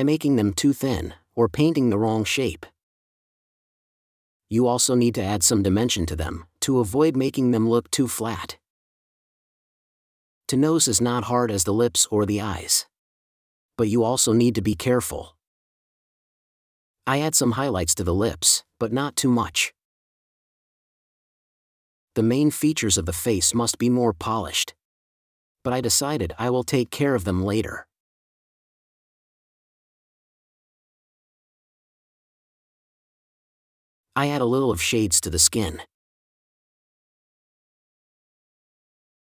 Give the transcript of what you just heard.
making them too thin, or painting the wrong shape. You also need to add some dimension to them, to avoid making them look too flat. The nose is not hard as the lips or the eyes. But you also need to be careful. I add some highlights to the lips, but not too much. The main features of the face must be more polished. But I decided I will take care of them later. I add a little of shades to the skin.